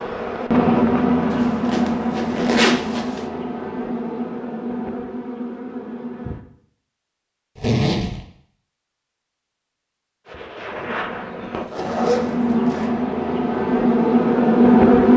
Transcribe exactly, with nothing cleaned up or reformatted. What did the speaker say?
(no speech)